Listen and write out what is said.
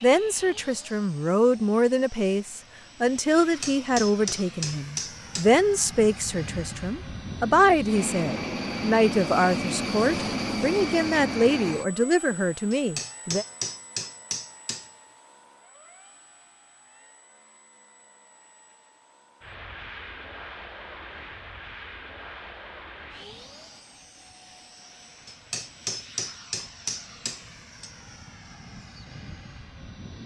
Then Sir Tristram rode more than apace, until that he had overtaken him. Then spake Sir Tristram, "Abide," he said, "Knight of Arthur's court, bring again that lady, or deliver her to me."